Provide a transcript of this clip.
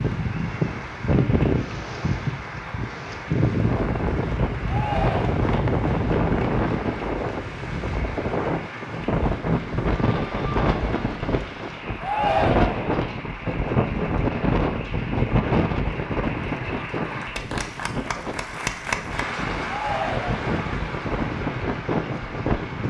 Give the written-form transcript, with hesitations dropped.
(no speech)